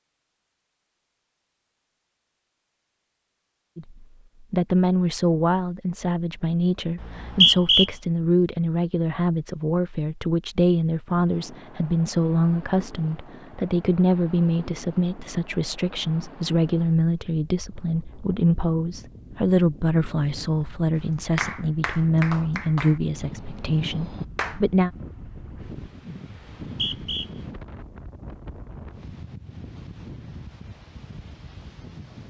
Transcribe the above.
That the men were so wild and savage by nature, and so fixed in the rude and irregular habits of warfare to which they and their fathers had been so long accustomed, that they could never be made to submit to such restrictions as regular military discipline would impose. Her little butterfly soul fluttered incessantly between memory and dubious expectation. But now